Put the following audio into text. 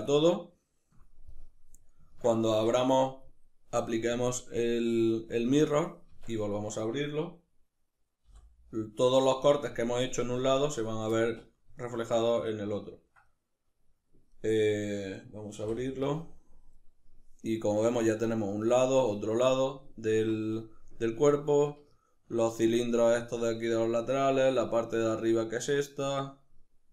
todo. Cuando abramos, apliquemos el mirror y volvamos a abrirlo. Todos los cortes que hemos hecho en un lado se van a ver reflejados en el otro. Vamos a abrirlo. Y como vemos ya tenemos un lado, otro lado del cuerpo. Los cilindros estos de aquí de los laterales. La parte de arriba que es esta.